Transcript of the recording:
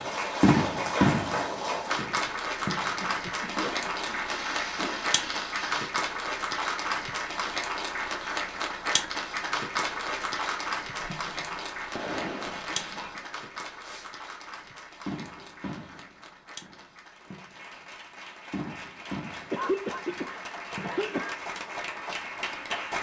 (no speech)